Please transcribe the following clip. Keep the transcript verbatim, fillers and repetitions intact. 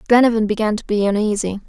Glenavon began to be uneasy.